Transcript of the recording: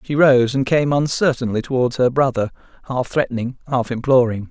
She rose and came uncertainly towards her brother, half threatening, half imploring.